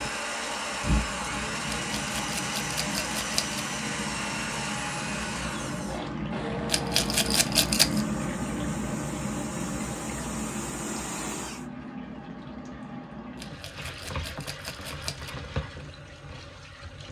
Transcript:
(no speech)